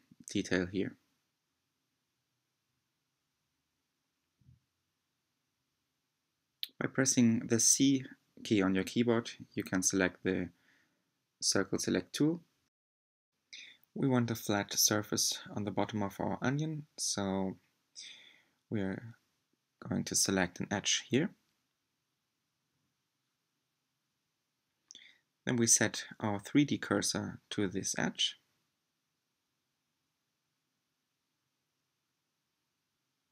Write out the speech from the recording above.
detail here. By pressing the C key on your keyboard, you can select the Circle Select tool. We want a flat surface on the bottom of our onion, so we're going to select an edge here. Then we set our 3D cursor to this edge.